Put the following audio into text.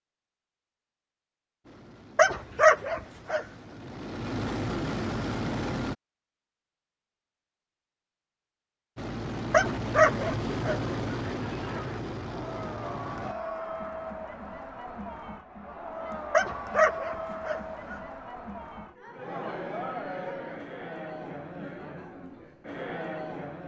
(no speech)